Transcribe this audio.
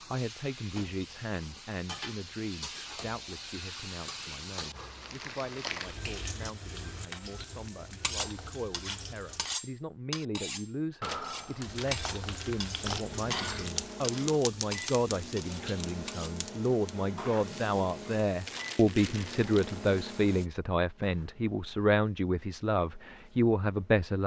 I had taken Brigitte's hand, and, in a dream, doubtless she had pronounced my name. Little by little my thoughts mounted and became more sombre until I recoiled in terror. It is not merely that you lose her, it is less what has been than what might have been. Oh Lord my God, I said in trembling tones, Lord my God, thou art there. He will be considerate of those feelings that I offend. He will surround you with his love. You will have a better life.